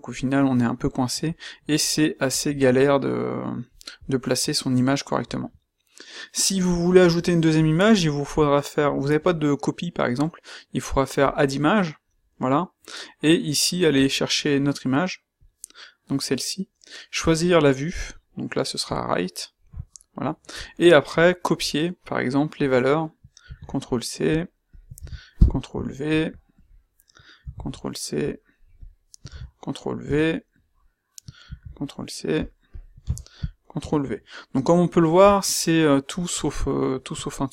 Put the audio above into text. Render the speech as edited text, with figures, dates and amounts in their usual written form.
au final on est un peu coincé, et c'est assez galère de placer son image correctement. Si vous voulez ajouter une deuxième image, il vous faudra faire, vous n'avez pas de copie par exemple, il faudra faire add image, voilà, et ici aller chercher notre image, donc celle-ci, choisir la vue, donc là ce sera right, voilà, et après copier par exemple les valeurs, CTRL-C, CTRL-V, CTRL-C, CTRL-V, CTRL-C, CTRL-V. Donc comme on peut le voir, c'est tout sauf